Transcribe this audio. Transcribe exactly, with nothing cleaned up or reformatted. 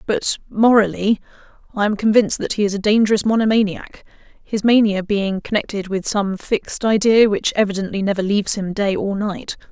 But morally, I am convinced that he is a dangerous monomaniac, his mania being connected with some fixed idea which evidently never leaves him day or night.